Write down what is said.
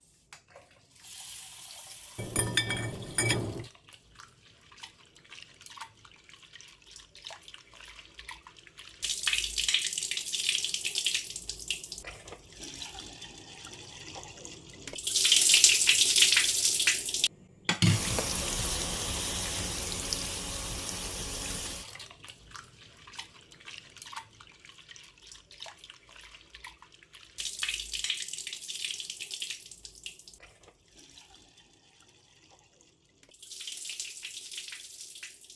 (no speech)